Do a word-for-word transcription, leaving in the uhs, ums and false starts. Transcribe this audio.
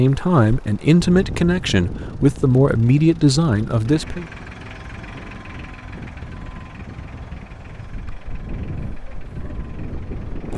same time an intimate connection with the more immediate design of this painting.